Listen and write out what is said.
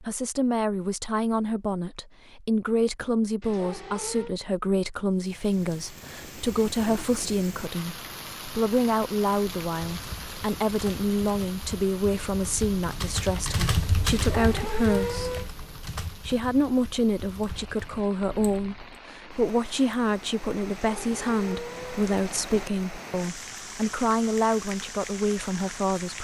Her sister Mary was tying on her bonnet, in great clumsy bows as suited her great clumsy fingers, to go to her fustian cutting, blubbering out loud the while, and evidently longing to be away from a scene that distressed her. She took out her purse. She had not much in it of what she could call her own, but what she had she put into Bessie's hand without speaking, and crying aloud when she got away from her father's